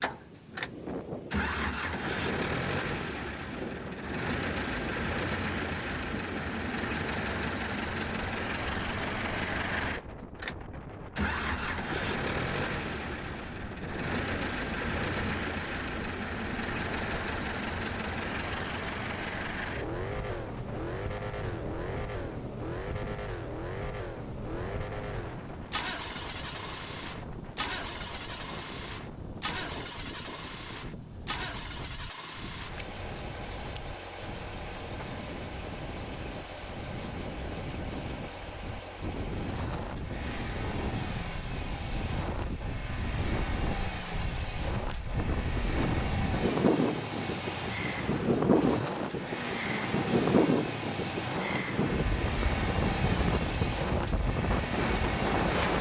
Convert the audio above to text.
(no speech)